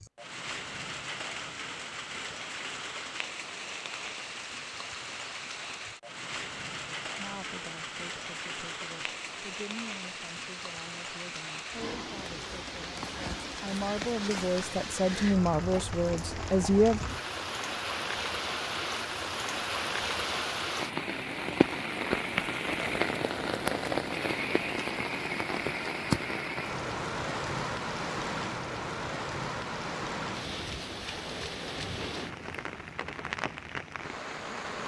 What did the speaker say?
Now for the mistakes that you take away. Forgive me and offenses that I have heard in my whole Father spoke the last words. I marvel of the voice that said to me marvelous words, as you have